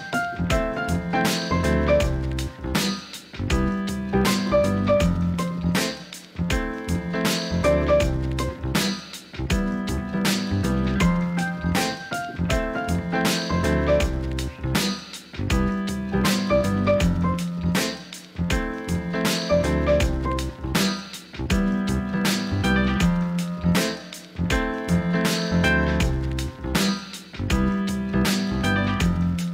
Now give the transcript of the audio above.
(no speech)